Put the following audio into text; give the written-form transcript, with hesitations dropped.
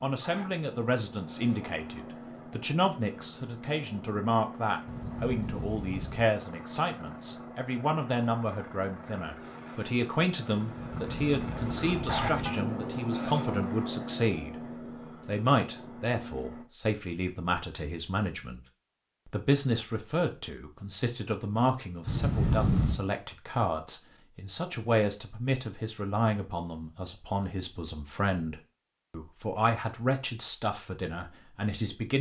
On assembling at the residence indicated, the chinovniks had occasion to remark that, owing to all these cares and excitements, every one of their number had grown thinner. But he acquainted them that he had conceived a stratagem that he was confident would succeed. They might, therefore, safely leave the matter to his management. The business referred to consisted of the marking of several dozen selected cards in such a way as to permit of his relying upon them as upon his bosom friend. For I had wretched stuff for dinner, and it is beginning